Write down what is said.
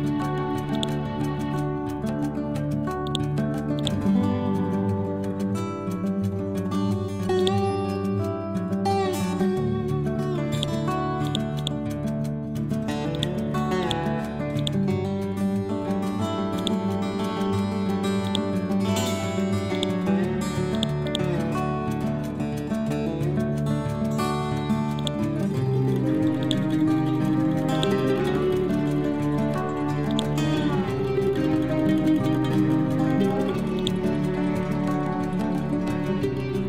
(no speech)